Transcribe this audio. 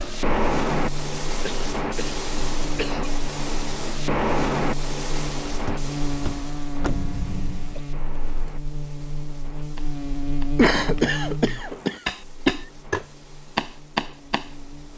(no speech)